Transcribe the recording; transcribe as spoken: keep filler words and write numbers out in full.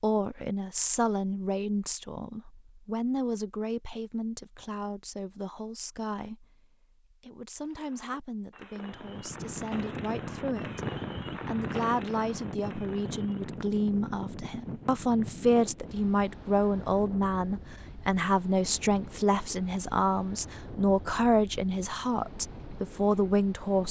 or in a sullen rainstorm, when there was a grey pavement of clouds over the whole sky, it would sometimes happen that the winged horse descended right through it, and the glad light of the upper region would gleam after him. Garthon feared that he might grow an old man, and have no strength left in his arms, nor courage in his heart, before the winged horse